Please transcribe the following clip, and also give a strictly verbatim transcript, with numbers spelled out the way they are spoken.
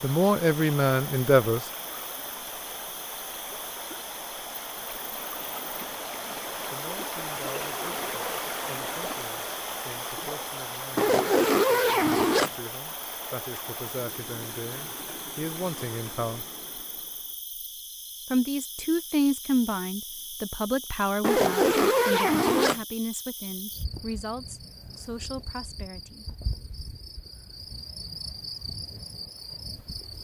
The more every man endeavours that is to preserve his own being, he is wanting in power. From these two things combined, the public power without and individual happiness within, results social prosperity.